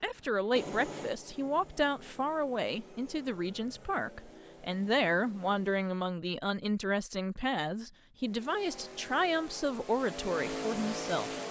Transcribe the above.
After a late breakfast, he walked out far away into the Regent's Park, and there, wandering among the uninteresting paths, he devised triumphs of oratory for himself.